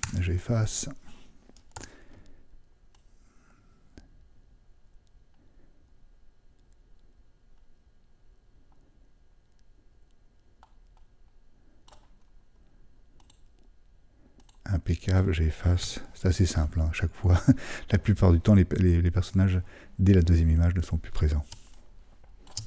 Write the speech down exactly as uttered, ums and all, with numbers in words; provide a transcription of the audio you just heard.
j'efface. Impeccable, j'efface. C'est assez simple, hein, à chaque fois. La plupart du temps, les, les, les personnages, dès la deuxième image, ne sont plus présents.